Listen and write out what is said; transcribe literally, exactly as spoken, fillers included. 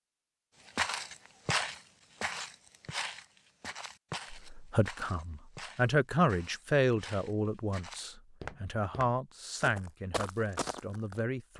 had come, and her courage failed her all at once, and her heart sank in her breast on the very